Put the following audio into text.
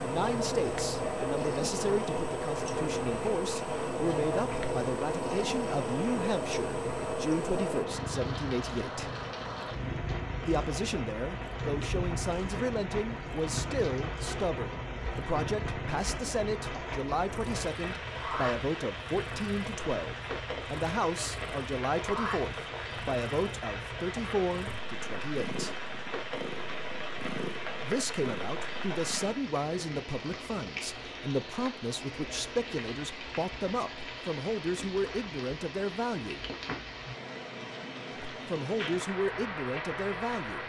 9 states, the number necessary to put the Constitution in force, were made up by the ratification of New Hampshire, June 21st, 1788. The opposition there, though showing signs of relenting, was still stubborn. The project passed the Senate July 22nd by a vote of 14 to 12, and the House on July 24th by a vote of 34 to 28. This came about through the sudden rise in the public funds and the promptness with which speculators bought them up from holders who were ignorant of their value.